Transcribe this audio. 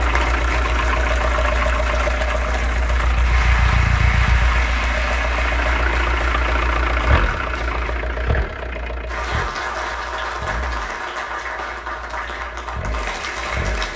(no speech)